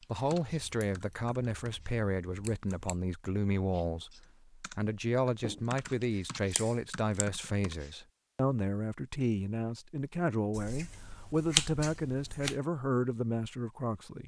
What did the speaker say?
The whole history of the Carboniferous period was written upon these gloomy walls, and a geologist might with ease trace all its diverse phases. Down there after tea, and asked, in a casual way, whether the tobacconist had ever heard of the Master of Croxley.